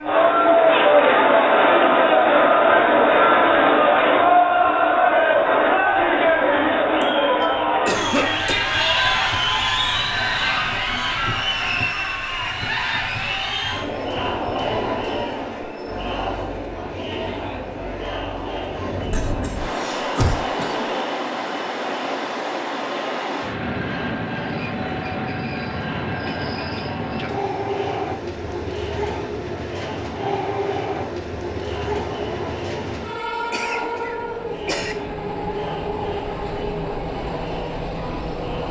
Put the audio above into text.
(no speech)